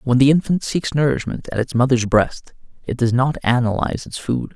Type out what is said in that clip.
When the infant seeks nourishment at its mother's breast, it does not analyze its food.